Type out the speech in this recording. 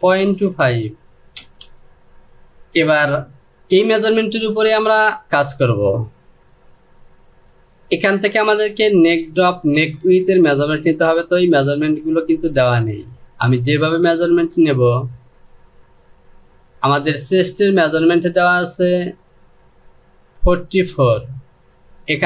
0.25 এবার এই মেজারমেন্টের উপরে আমরা কাজ করব এখান থেকে আমাদেরকে নেক ড্রপ নেক উইথের মেজারমেন্ট নিতে হবে তো এই মেজারমেন্টগুলো কিন্তু দেওয়া নেই আমি যেভাবে মেজারমেন্ট নেব আমাদের চেস্টের মেজারমেন্টে দেওয়া আছে 44